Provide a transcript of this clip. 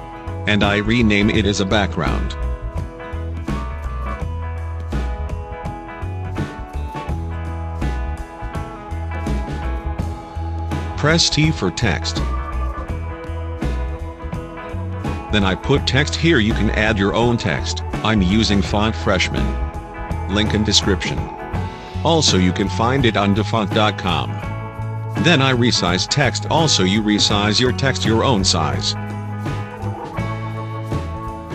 And I rename it as a background. Press T for text. Then I put text here. You can add your own text. I'm using Font Freshman. Link in description. Also you can find it on dafont.com. Then I resize text. Also you resize your text your own size.